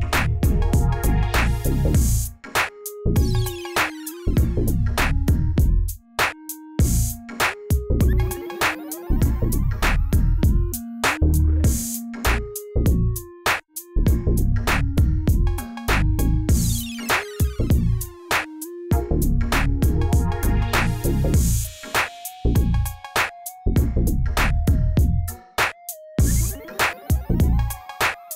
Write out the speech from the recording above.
(no speech)